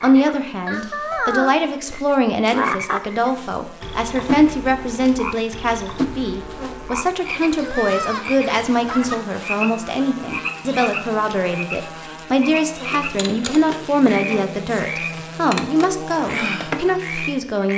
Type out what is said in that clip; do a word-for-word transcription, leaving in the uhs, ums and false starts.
On the other hand, the delight of exploring an edifice like Udolpho, as her fancy represented Blaise Castle to be, was such a counterpoise of good as might console her for almost anything. Isabella corroborated it. "My dearest Catherine, you cannot form an idea of the dirt. Come, you must go. You cannot refuse going.